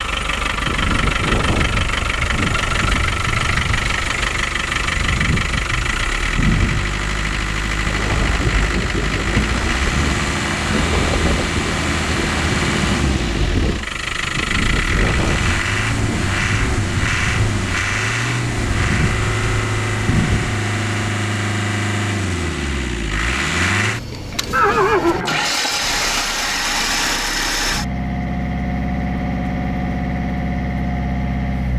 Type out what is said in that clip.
(no speech)